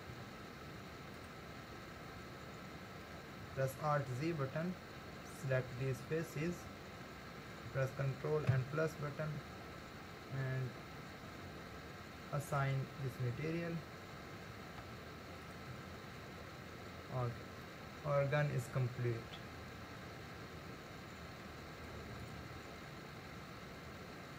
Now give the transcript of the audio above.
Press Alt Z button, select these faces, press Ctrl and plus button and assign this material. Okay, our gun is complete.